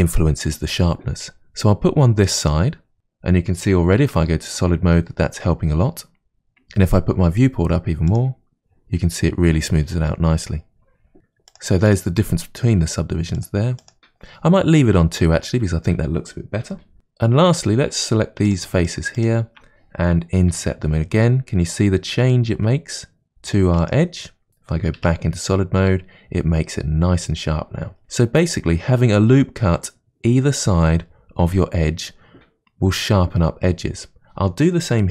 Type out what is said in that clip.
influences the sharpness. So I'll put one this side, and you can see already if I go to solid mode that that's helping a lot. And if I put my viewport up even more, you can see it really smooths it out nicely. So there's the difference between the subdivisions there. I might leave it on 2 actually, because I think that looks a bit better. And lastly, let's select these faces here and inset them again. Can you see the change it makes to our edge? If I go back into solid mode, it makes it nice and sharp now. So basically, having a loop cut either side of your edge will sharpen up edges. I'll do the same